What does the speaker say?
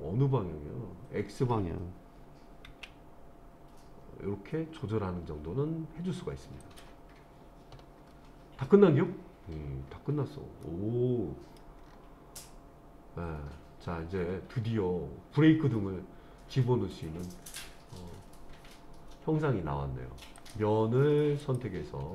어느 방향이요? X방향. 이렇게 조절하는 정도는 해줄 수가 있습니다. 다 끝났냐? 다 끝났어. 오. 자, 이제 드디어 브레이크 등을 집어넣을 수 있는 형상이 나왔네요. 면을 선택해서